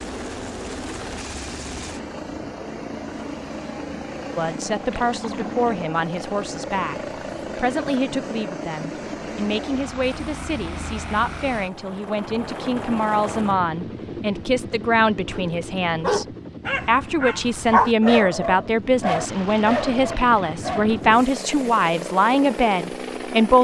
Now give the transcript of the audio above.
Blood set the parcels before him on his horse's back. Presently he took leave of them. In making his way to the city, ceased not faring till he went into King Kamar al-Zaman, and kissed the ground between his hands. After which he sent the emirs about their business, and went up to his palace, where he found his 2 wives lying abed, and both